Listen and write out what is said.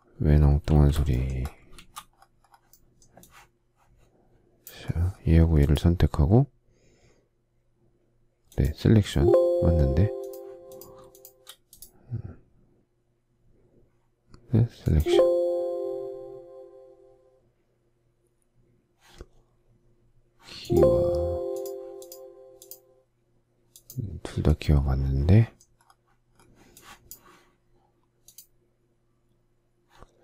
왜 엉뚱한 소리. 자, 얘하고 얘를 선택하고, 네, 셀렉션 왔는데, 네, 셀렉션. 키와 둘 다 키와 맞는데,